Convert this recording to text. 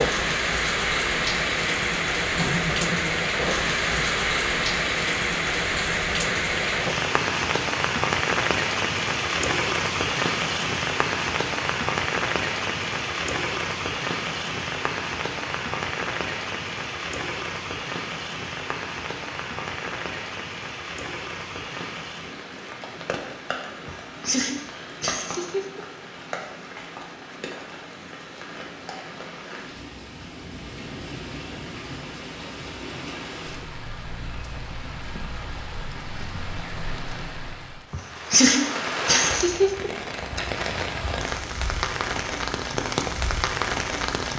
(no speech)